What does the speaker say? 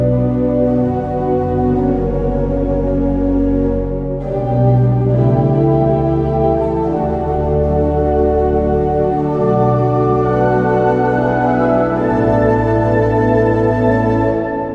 (no speech)